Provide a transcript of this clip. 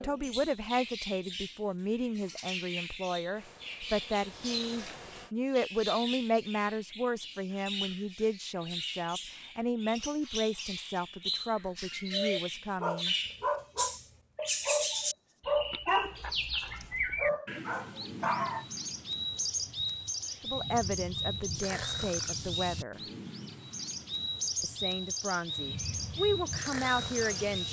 Toby would have hesitated before meeting his angry employer, but that he knew it would only make matters worse for him when he did show himself, and he mentally braced himself for the trouble which he knew was coming. Evidence of the damp state of the weather. Saying to Phronsie, "We will come out here again